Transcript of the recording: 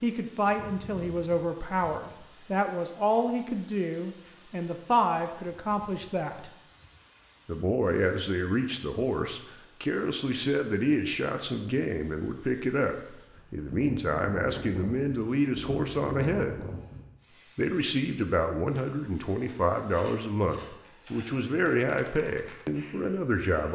He could fight until he was overpowered. That was all he could do, and the 5 could accomplish that. The boy, as they reached the horse, carelessly said that he had shot some game and would pick it up, in the meantime asking the men to lead his horse on ahead. They received about $125 a month, which was very high pay, and for another job